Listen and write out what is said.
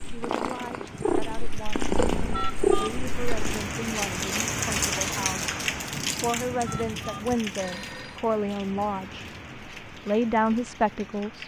He was obliged to set out at once to leave her residence in London's comfortable house for her residence at Windsor, Corleone Lodge, laid down his spectacles,